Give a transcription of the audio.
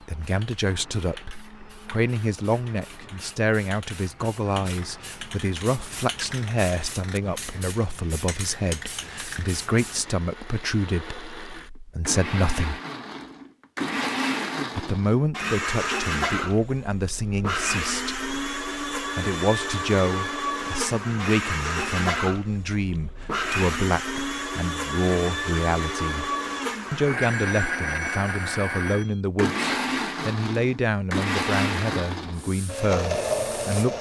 Then Gamderjoe stood up, craning his long neck and staring out of his goggle eyes, with his rough flaxen hair standing up in a ruffle above his head, and his great stomach protruded, and said nothing. At the moment they touched him, the organ and the singing ceased, and it was to Joe a sudden wakening from a golden dream to a black and raw reality. Joe Gander left him and found himself alone in the woods. Then he lay down among the brown heather and green fern, and looked